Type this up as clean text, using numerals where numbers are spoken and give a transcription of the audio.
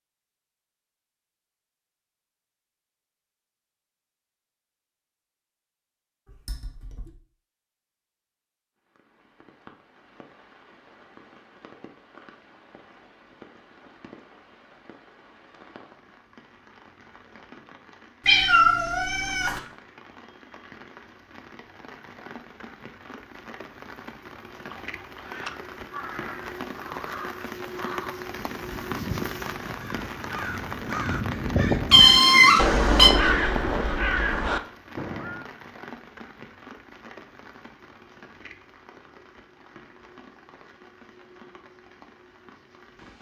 (no speech)